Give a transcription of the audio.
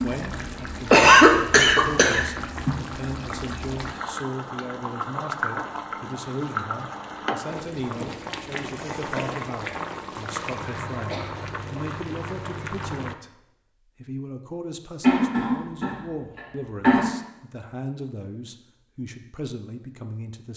Where and altså yo såg hur jag var på masthead hur det såg ut här. Jag sent an email showing the fifth part of that and stopped her friend to make it love her to capitulate if he will accord his passage the honours of war, deliverance at the hands of those who should presently be coming into the